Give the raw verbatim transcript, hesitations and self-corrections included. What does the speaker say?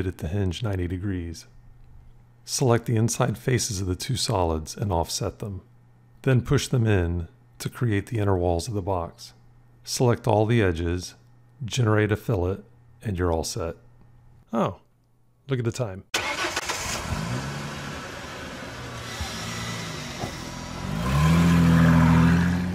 at the hinge ninety degrees. Select the inside faces of the two solids and offset them. Then push them in to create the inner walls of the box. Select all the edges, generate a fillet, and you're all set. Oh, look at the time.